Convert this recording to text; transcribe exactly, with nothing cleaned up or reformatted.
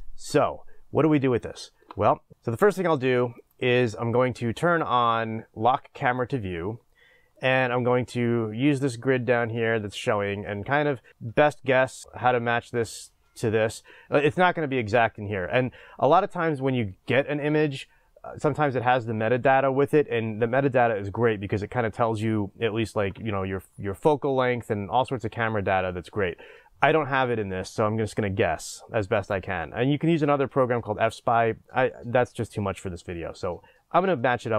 So what do we do with this? Well, so the first thing I'll do is I'm going to turn on lock camera to view, and I'm going to use this grid down here that's showing and kind of best guess how to match this to this. It's not going to be exact in here. And a lot of times when you get an image, uh, sometimes it has the metadata with it, and the metadata is great because it kind of tells you at least like, you know, your, your focal length and all sorts of camera data. That's great. I don't have it in this, so I'm just going to guess as best I can. And you can use another program called F Spy. I, that's just too much for this video. So I'm going to match it up